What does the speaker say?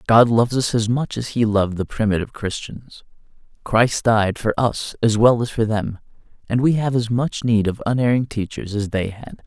God loves us as much as he loved the primitive Christians. Christ died for us as well as for them, and we have as much need of unerring teachers as they had.